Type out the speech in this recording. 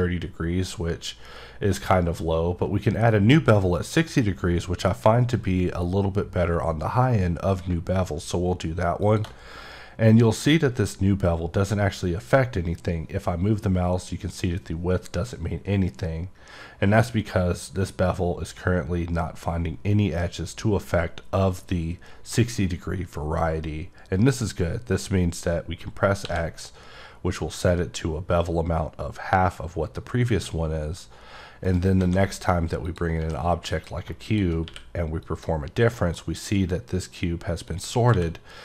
30 degrees, which is kind of low, but we can add a new bevel at 60 degrees, which I find to be a little bit better on the high end of new bevels. So we'll do that one. And you'll see that this new bevel doesn't actually affect anything. If I move the mouse, you can see that the width doesn't mean anything. And that's because this bevel is currently not finding any edges to affect of the 60 degree variety. And this is good. This means that we can press X, which will set it to a bevel amount of half of what the previous one is. And then the next time that we bring in an object like a cube and we perform a difference, we see that this cube has been sorted